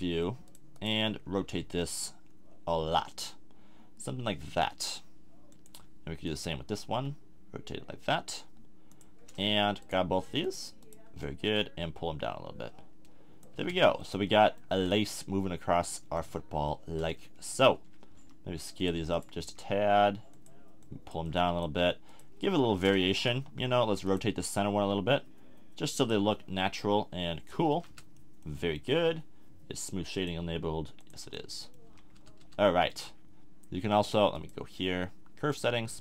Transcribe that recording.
view and rotate this a lot. Something like that. And we can do the same with this one. Rotate it like that. And grab both of these. Very good. And pull them down a little bit. There we go. So we got a lace moving across our football like so. Maybe scale these up just a tad. Pull them down a little bit. Give it a little variation. You know, let's rotate the center one a little bit. Just so they look natural and cool. Very good. Is smooth shading enabled? Yes, it is. Alright. You can also, let me go here. Curve settings.